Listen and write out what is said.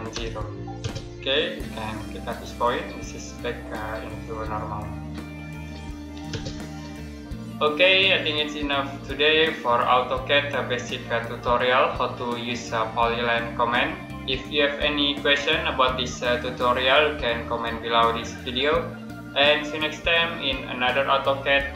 and 0. Okay, we can click at this point, this is back into normal. Okay, I think it's enough today for AutoCAD basic tutorial how to use polyline command. If you have any question about this tutorial, you can comment below this video. And see you next time in another AutoCAD